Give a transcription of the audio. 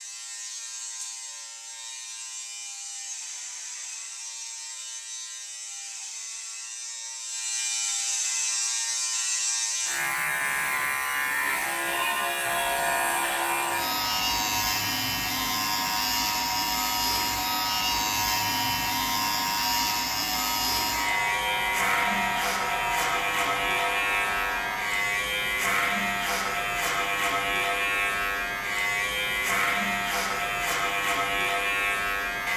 (no speech)